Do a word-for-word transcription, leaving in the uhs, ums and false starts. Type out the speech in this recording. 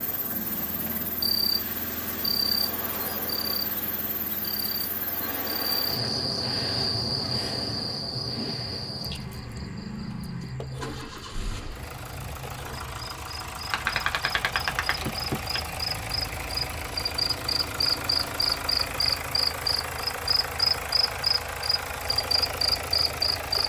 (no speech)